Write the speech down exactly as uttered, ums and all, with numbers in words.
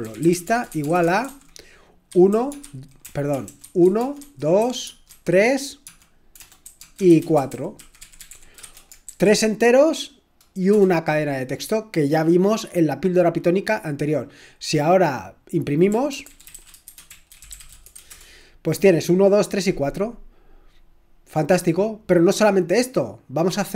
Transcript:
lista igual a uno, perdón, uno, dos, tres y cuatro. Tres enteros y una cadena de texto que ya vimos en la píldora pitónica anterior. Si ahora imprimimos, pues tienes uno, dos, tres y cuatro. Fantástico, pero no solamente esto, vamos a hacer